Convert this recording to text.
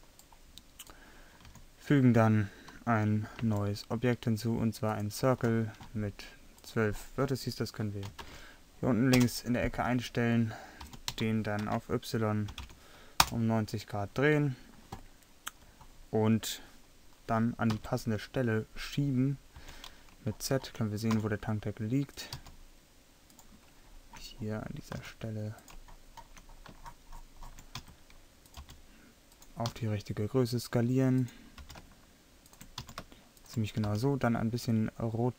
Fügen dann ein neues Objekt hinzu, und zwar ein Circle mit 12 Vertices. Das können wir hier unten links in der Ecke einstellen, den dann auf Y um 90 Grad drehen und dann an die passende Stelle schieben. Mit Z können wir sehen, wo der Tankdeckel liegt. Hier an dieser Stelle auf die richtige Größe skalieren. Ziemlich genau so, dann ein bisschen rotieren.